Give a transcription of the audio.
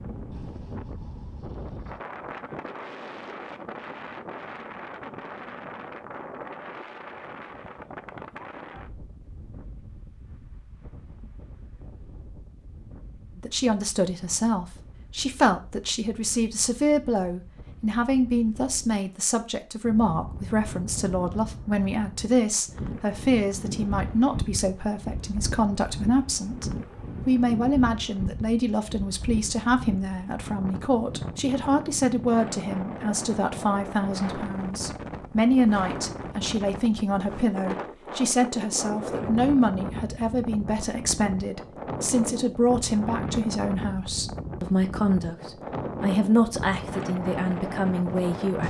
That she understood it herself. She felt that she had received a severe blow in having been thus made the subject of remark with reference to Lord Lufton. When we add to this her fears that he might not be so perfect in his conduct when absent, we may well imagine that Lady Lufton was pleased to have him there at Framley Court. She had hardly said a word to him as to that £5,000. Many a night, as she lay thinking on her pillow, she said to herself that no money had ever been better expended since it had brought him back to his own house. Of my conduct, I have not acted in the unbecoming way you acted.